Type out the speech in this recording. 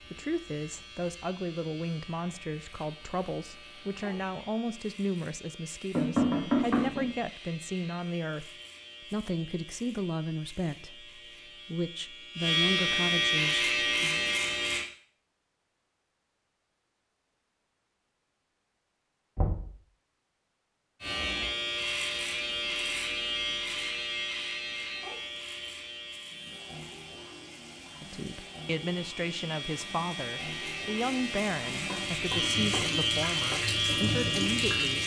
The truth is, those ugly little winged monsters called troubles, which are now almost as numerous as mosquitoes, had never yet been seen on the earth. Nothing could exceed the love and respect which the younger cottagers the administration of his father, the young baron, after the decease of the former, entered immediately